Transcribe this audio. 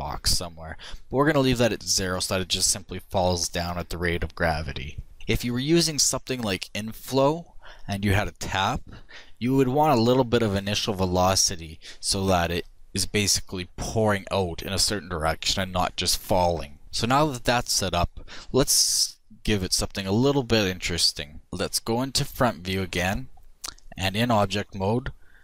box somewhere. But we're going to leave that at 0 so that it just simply falls down at the rate of gravity. If you were using something like inflow and you had a tap, you would want a little bit of initial velocity so that it is basically pouring out in a certain direction and not just falling. So now that that's set up, let's give it something a little bit interesting. Let's go into front view again, and in object mode,